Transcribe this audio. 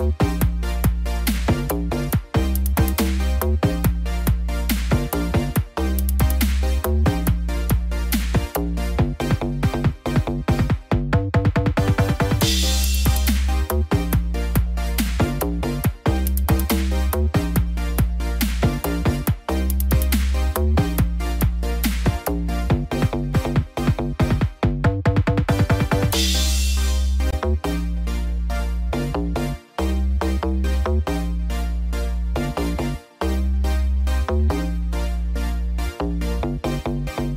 (no speech)